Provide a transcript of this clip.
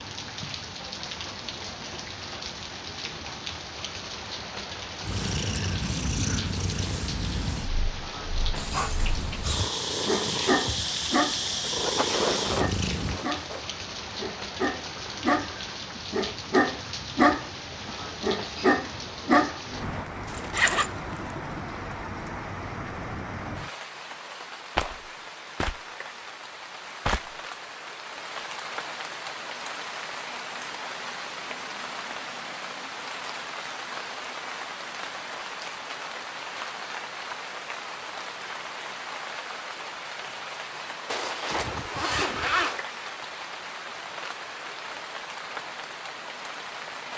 (no speech)